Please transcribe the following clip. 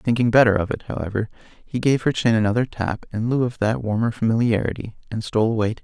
Thinking better of it, however, he gave her chin another tap in lieu of that warmer familiarity, and stole away